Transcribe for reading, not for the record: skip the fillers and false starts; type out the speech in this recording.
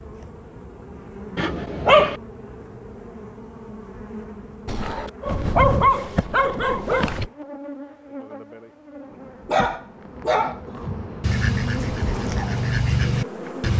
(no speech)